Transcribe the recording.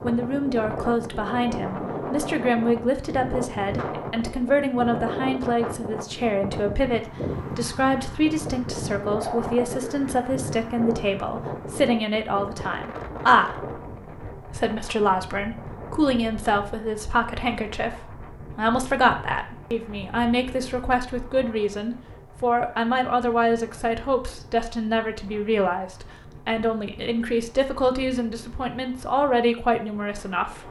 When the room door closed behind him, Mr. Grimwig lifted up his head, and converting one of the hind legs of his chair into a pivot, described 3 distinct circles with the assistance of his stick and the table, sitting in it all the time. "Ah," said Mr. Losberne, cooling himself with his pocket-handkerchief. "I almost forgot that. Believe me, I make this request with good reason, for I might otherwise excite hopes destined never to be realized, and only increase difficulties and disappointments already quite numerous enough."